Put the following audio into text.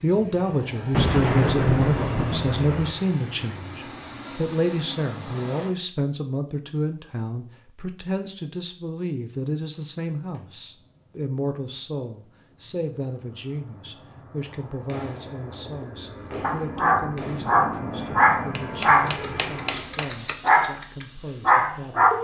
The old dowager who still lives at Manor Farm has never seen the change; but Lady Sarah, who always spends a month or two in town, pretends to disbelieve that it is the same house. Immortal soul, save that of a genius which can provide its own sauce, would have taken the least interest in the change or transform that composed the proverb.